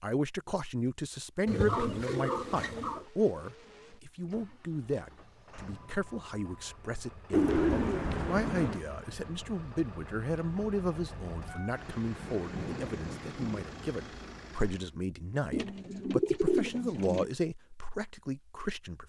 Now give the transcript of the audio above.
I wish to caution you to suspend your opinion of my conduct, or, if you won't do that, to be careful how you express it in public. My idea is that Mr. Midwinter had a motive of his own for not coming forward with the evidence that he might have given. Prejudice may deny it, but the profession of the law is a practically Christian profession.